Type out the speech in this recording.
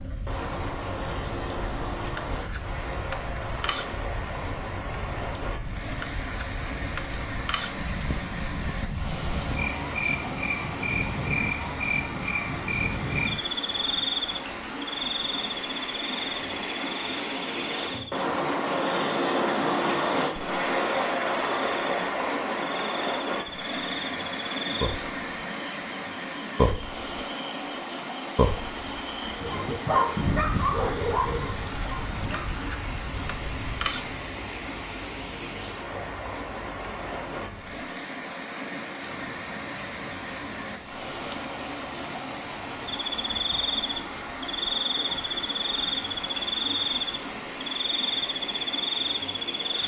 (no speech)